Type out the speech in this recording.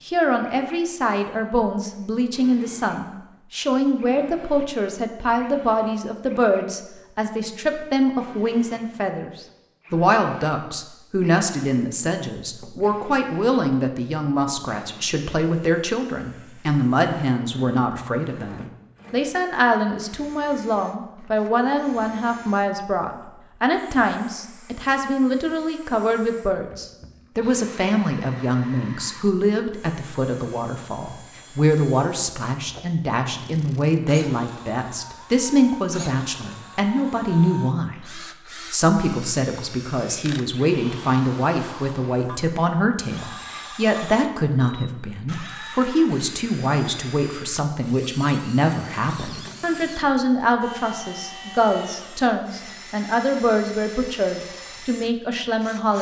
Here on every side are bones bleaching in the sun, showing where the poachers had piled the bodies of the birds as they stripped them of wings and feathers. The wild ducks, who nested in the sedges, were quite willing that the young muskrats should play with their children, and the mud hens were not afraid of them. Laysan Island is 2 miles long by 1½ miles broad, and at times it has been literally covered with birds. There was a family of young minks who lived at the foot of the waterfall, where the water splashed and dashed in the way they liked best. This mink was a bachelor, and nobody knew why. Some people said it was because he was waiting to find a wife with a white tip on her tail. Yet that could not have been, for he was too wise to wait for something which might never happen. 100,000 albatrosses, gulls, terns, and other birds were butchered to make a Schlemmer holiday.